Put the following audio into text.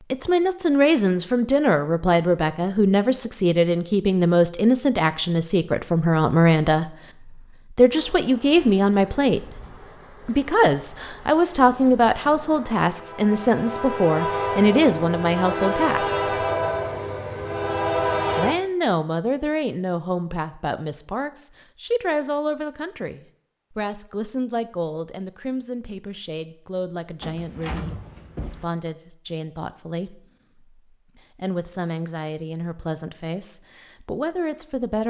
"It's my nuts and raisins from dinner," replied Rebecca, who never succeeded in keeping the most innocent action a secret from her Aunt Miranda. "They're just what you gave me on my plate." "Because I was talking about household tasks in the sentence before, and it is one of my household tasks." "Land no, Mother, there ain't no home path about Miss Parks. She drives all over the country." Brass glistened like gold, and the crimson paper shade glowed like a giant ruby, responded Jane thoughtfully, and with some anxiety in her pleasant face. "But whether it's for the better